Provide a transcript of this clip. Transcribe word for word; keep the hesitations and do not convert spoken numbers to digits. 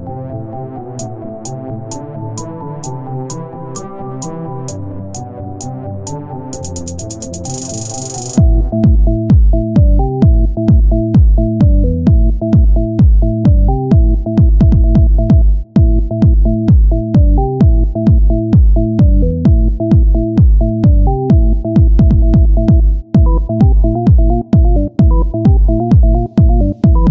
(no speech)